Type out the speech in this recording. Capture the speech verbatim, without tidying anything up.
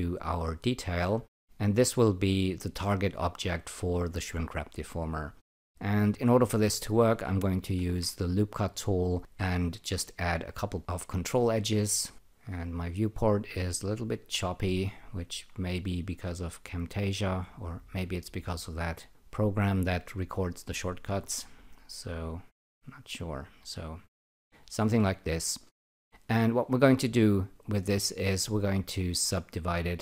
to our detail, and this will be the target object for the shrink wrap deformer. And in order for this to work, I'm going to use the loop cut tool and just add a couple of control edges. And my viewport is a little bit choppy, which may be because of Camtasia, or maybe it's because of that program that records the shortcuts. So not sure. So something like this. And what we're going to do with this is we're going to subdivide it